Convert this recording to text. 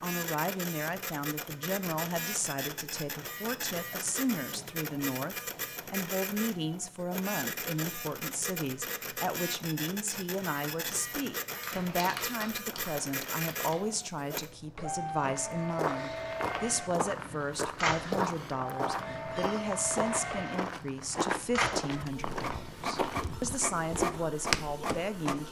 On arriving there, I found that the general had decided to take a quartet of singers through the north and hold meetings for a month in important cities, at which meetings he and I were to speak. From that time to the present, I have always tried to keep his advice in mind. This was at first $500, but it has since been increased to $1,500. It is the science of what is called begging